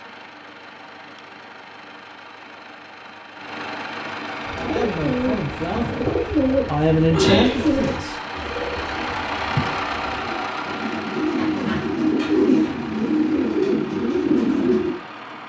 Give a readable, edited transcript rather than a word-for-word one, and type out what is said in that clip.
I have an enchanted flute.